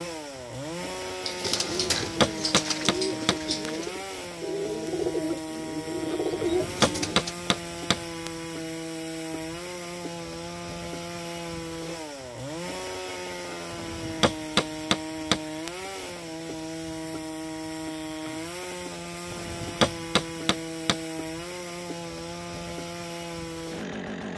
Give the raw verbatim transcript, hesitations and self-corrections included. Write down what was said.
(no speech)